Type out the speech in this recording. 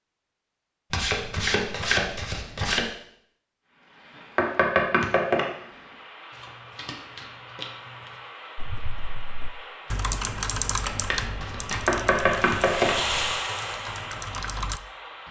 (no speech)